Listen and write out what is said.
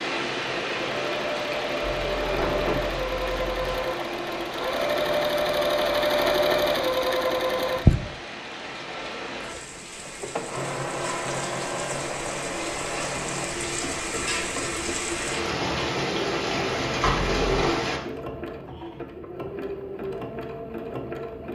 (no speech)